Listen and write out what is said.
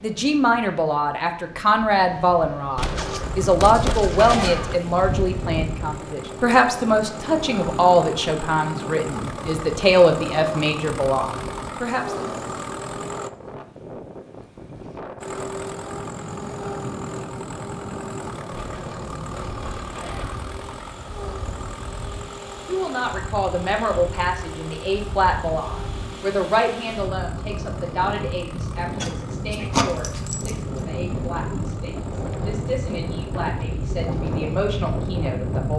The G minor ballade, after Konrad Wallenrod, is a logical, well-knit, and largely planned composition. Perhaps the most touching of all that Chopin has written is the tale of the F major ballade. Perhaps the You will not recall the memorable passage in the A-flat ballade, where the right hand alone takes up the dotted eighths after the sustained chord sixth of the A-flat distinct. This dissonant E-flat may be said to be the emotional keynote of the whole